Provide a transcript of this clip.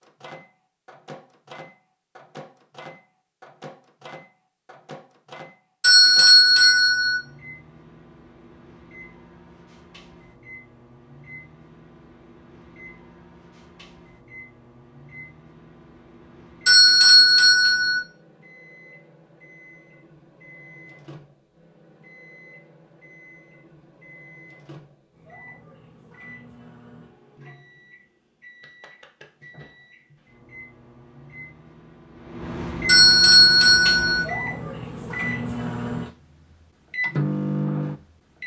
(no speech)